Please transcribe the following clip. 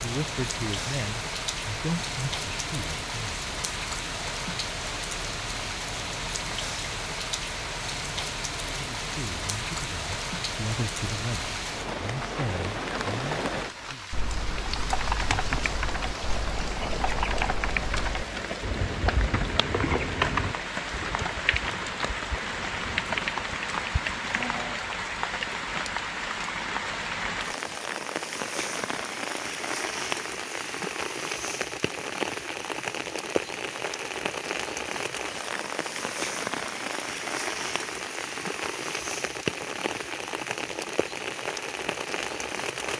He whispered to his men, "Don't touch the tree." The others to the left. One stand,